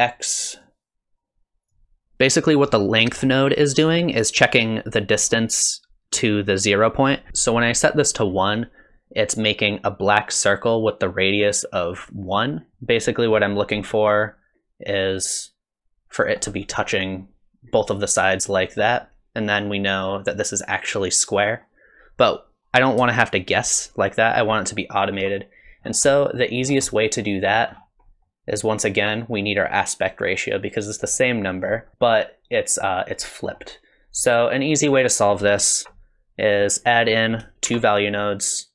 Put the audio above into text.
x. Basically what the length node is doing is checking the distance to the 0 point. So when I set this to 1, it's making a black circle with the radius of 1. Basically what I'm looking for is for it to be touching both of the sides like that. And then we know that this is actually square. But I don't want to have to guess like that. I want it to be automated. And so the easiest way to do that is, once again, we need our aspect ratio because it's the same number, but it's flipped. So an easy way to solve this is add in 2 value nodes,